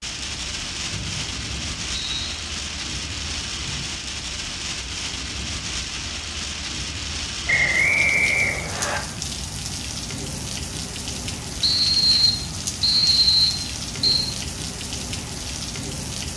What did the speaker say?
(no speech)